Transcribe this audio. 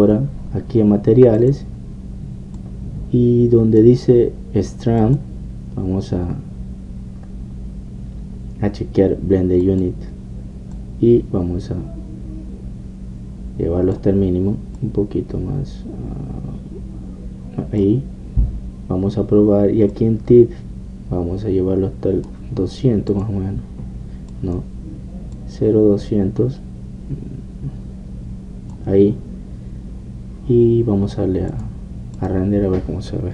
Ahora aquí en materiales y donde dice Strand vamos a chequear Blend Unit y vamos a llevarlo hasta el mínimo, un poquito más ahí. Vamos a probar y aquí en TIFF vamos a llevarlo hasta el 200 más o menos, no, 0.200 ahí, y vamos a darle a render a ver cómo se ve.